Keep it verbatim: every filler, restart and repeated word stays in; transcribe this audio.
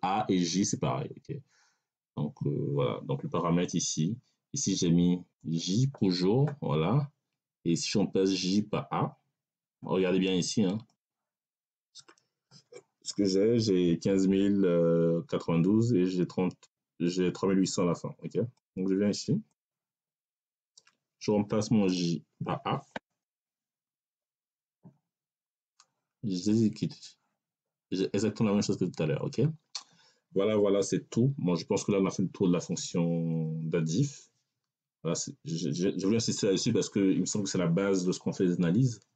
A et J, c'est pareil. Okay. Donc, euh, voilà. Donc, le paramètre ici. Ici, j'ai mis J pour jour. Voilà. Et si je remplace J par A, regardez bien ici. Hein. Ce que j'ai, j'ai quinze mille quatre-vingt-douze et j'ai trois mille huit cents à la fin. Okay. Donc, je viens ici. Je remplace mon J par A. J'exécute. J'ai exactement la même chose que tout à l'heure. Ok. Voilà, voilà, c'est tout. Bon, je pense que là, on a fait le tour de la fonction d'addif. Voilà, je voulais insister là-dessus parce qu'il me semble que c'est la base de ce qu'on fait les analyses.